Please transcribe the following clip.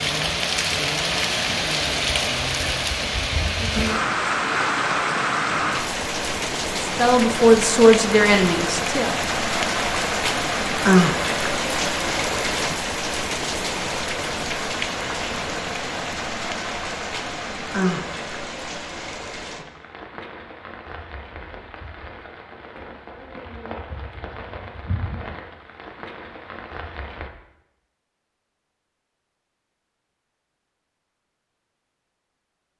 Fell before the swords of their enemies, too.